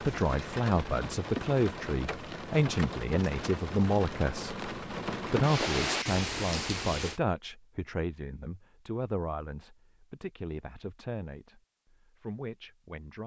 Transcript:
the dried flower buds of the clove tree, anciently a native of the Moluccas, but afterwards transplanted by the Dutch, who traded in them, to other islands, particularly that of Ternate, from which, when dried,